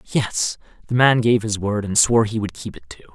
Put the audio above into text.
Yes, the man gave his word and swore he would keep it too.